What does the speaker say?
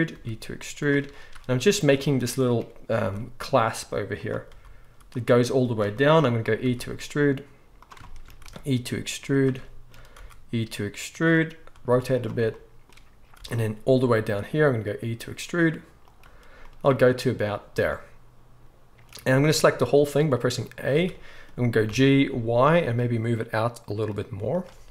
extrude. And I'm just making this little clasp over here that goes all the way down. I'm going to go E to extrude, E to extrude, E to extrude, rotate a bit, and then all the way down here, I'm going to go E to extrude. I'll go to about there. And I'm going to select the whole thing by pressing A. I'm going to go G, Y, and maybe move it out a little bit more.